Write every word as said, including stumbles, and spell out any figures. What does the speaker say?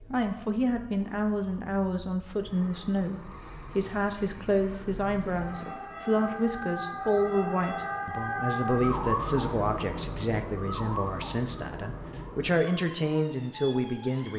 Ay, for he had been hours and hours on foot in the snow. His hat, his clothes, his eyebrows, his large whiskers, all were white. As the belief that physical objects exactly resemble our sense data, which are entertained until we begin to